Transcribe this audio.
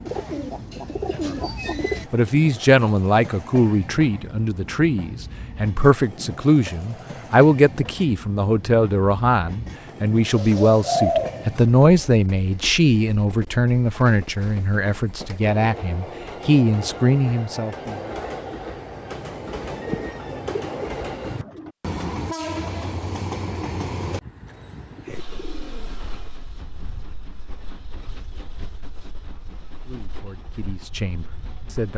But if these gentlemen like a cool retreat under the trees and perfect seclusion, I will get the key from the Hotel de Rohan, and we shall be well suited." At the noise they made, she in overturning the furniture in her efforts to get at him, he in screening himself behind. Toward Kitty's chamber, said